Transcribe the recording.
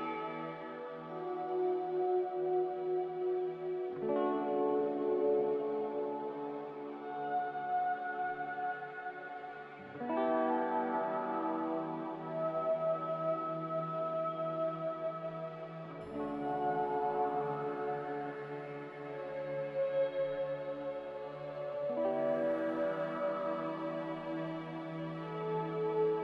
(no speech)